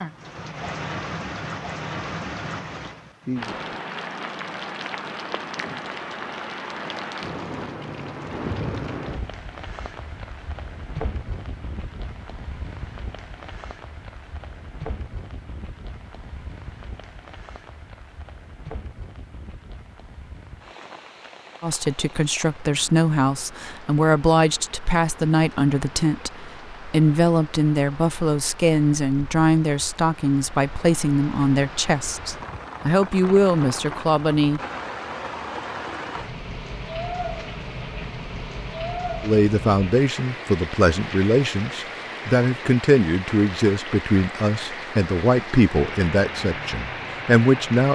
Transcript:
To construct their snow house, and were obliged to pass the night under the tent, enveloped in their buffalo skins and drying their stockings by placing them on their chests. I hope you will, Mr. Clawbunny. Lay the foundation for the pleasant relations that have continued to exist between us and the white people in that section, and which now